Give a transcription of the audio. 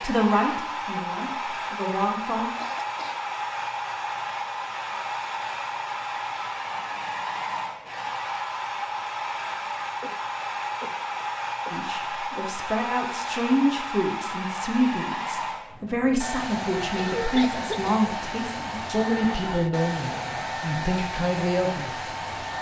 To the right, the waterfall. With spread out strange fruits and sweetmeats, the very sight of which made the princess long to taste them. So many people know me and think kindly of me.